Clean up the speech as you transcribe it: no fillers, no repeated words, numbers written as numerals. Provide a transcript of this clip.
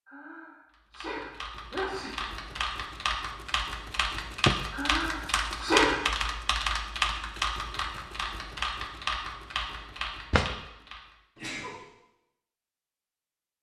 (no speech)